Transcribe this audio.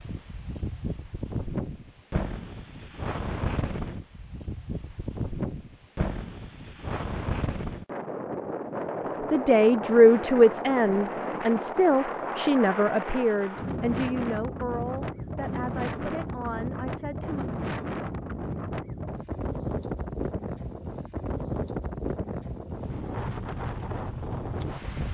The day drew to its end, and still she never appeared. And do you know, Earl, that as I put it on, I said to